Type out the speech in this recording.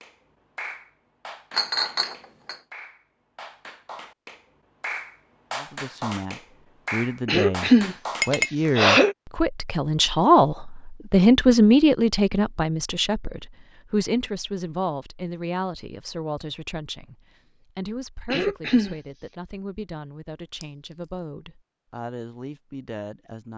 Off of the sumac, greeted the day. Wet year. Quit, Kellynch Hall. The hint was immediately taken up by Mr. Shepherd, whose interest was involved in the reality of Sir Walter's retrenching, and who was perfectly persuaded that nothing would be done without a change of abode. I'd as lief be dead as